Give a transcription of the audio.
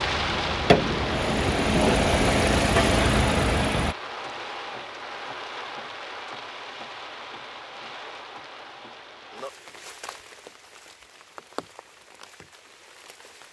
(no speech)